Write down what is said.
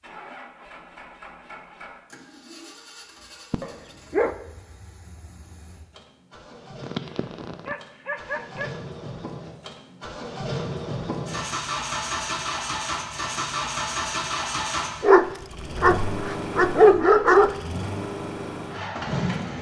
(no speech)